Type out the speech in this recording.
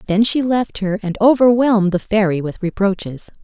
Then she left her and overwhelmed the fairy with reproaches.